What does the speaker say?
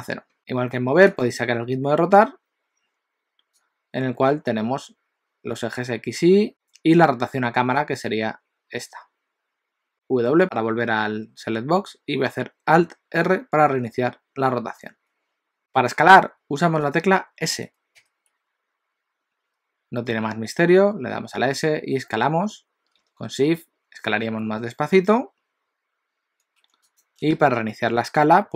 0. Igual que en mover, podéis sacar el ritmo de rotar, en el cual tenemos los ejes X, Y y la rotación a cámara, que sería esta. W para volver al Select Box y voy a hacer Alt R para reiniciar la rotación. Para escalar usamos la tecla S. No tiene más misterio, le damos a la S y escalamos. Con Shift escalaríamos más despacito. Y para reiniciar la escala,